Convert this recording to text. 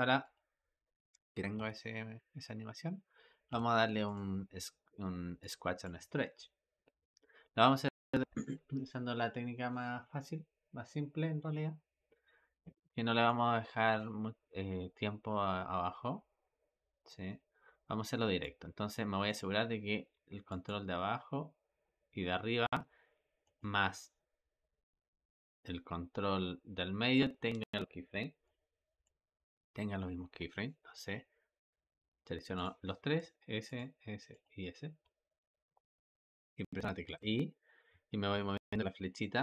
Ahora que tengo esa animación, vamos a darle un squash and stretch. Lo vamos a hacer usando la técnica más fácil, más simple en realidad, que no le vamos a dejar tiempo abajo, ¿sí? Vamos a hacerlo directo. Entonces me voy a asegurar de que el control de abajo y de arriba más el control del medio tenga los keyframes, tengan los mismos keyframes. Entonces selecciono los tres, ese y ese, y presiono la tecla I, y me voy moviendo la flechita